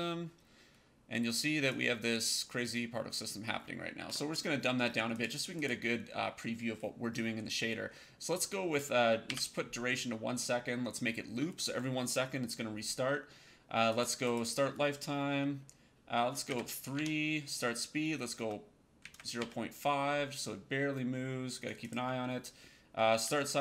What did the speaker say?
system. And you'll see that we have this crazy particle system happening right now. So we're just going to dumb that down a bit just so we can get a good preview of what we're doing in the shader. So let's go with, let's put duration to 1 second. Let's make it loop. So every 1 second, it's going to restart. Let's go start lifetime. Let's go 3, start speed. Let's go 0.5, so it barely moves. Got to keep an eye on it. Start size.